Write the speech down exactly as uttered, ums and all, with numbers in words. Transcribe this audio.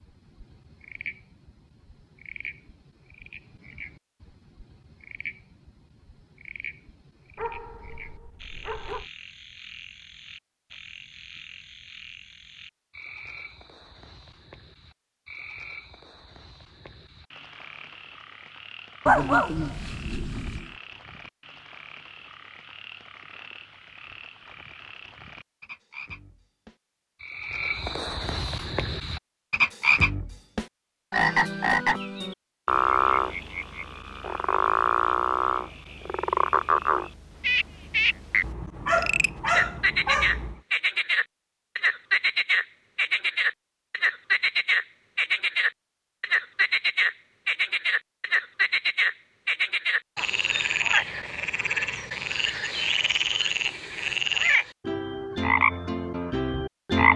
(no speech)